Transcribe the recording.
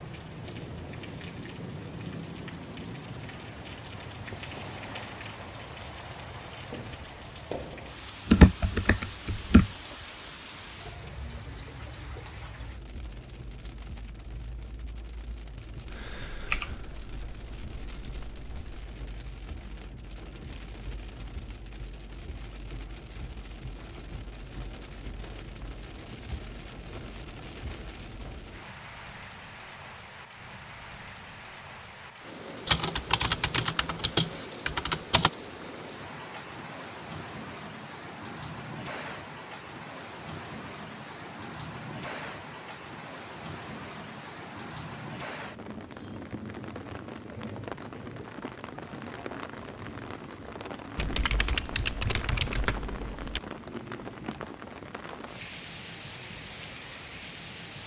(no speech)